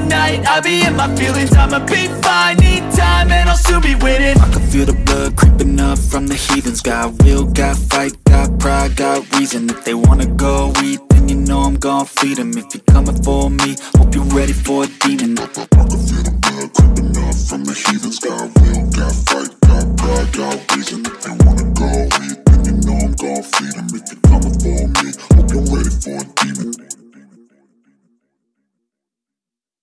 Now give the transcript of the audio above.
night, I be in my feelings, I'ma be fine. Need time and I'll soon be winning. I can feel the blood creeping up from the heathens. Got will, got fight, got pride, got reason. If they wanna go eat, then you know I'm gon' feed them. If you're coming for me, hope you're ready for a demon. I can feel the blood creeping up from the heathens. Got will, got fight, got pride, got reason. If they wanna go eat, then you know I'm gon' feed them. If you're coming for me, hope you're ready for a demon.